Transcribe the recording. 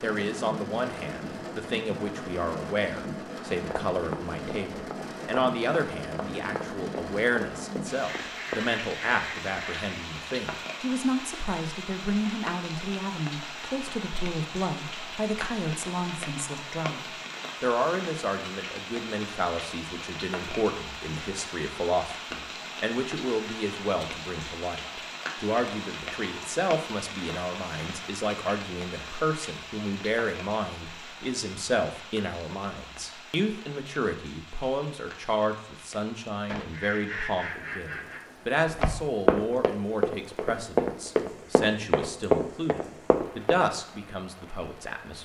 There is, on the one hand, the thing of which we are aware, say the color of my table, and on the other hand, the actual awareness itself, the mental act of apprehending the thing. He was not surprised at their bringing him out into the avenue, close to the pool of blood, by the coyotes long since slipped dry. There are in this argument a good many fallacies which have been important in the history of philosophy, and which it will be as well to bring to light. To argue that the tree itself must be in our minds is like arguing that a person whom we bear in mind is himself in our minds. Youth and maturity, poems are charged with sunshine and varied pomp of day. But as the soul more and more takes precedence, sensuous still included, the dusk becomes the poet's atmosphere.